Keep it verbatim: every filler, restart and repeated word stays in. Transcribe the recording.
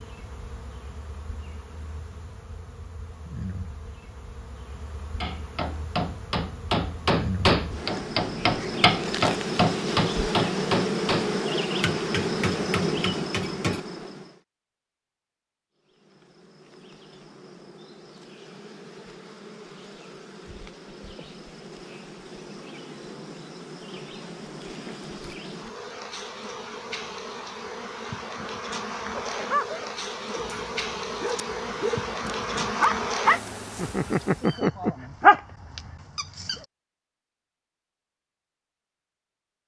(no speech)